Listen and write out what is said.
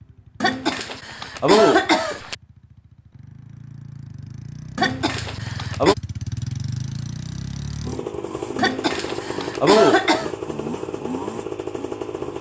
Abu.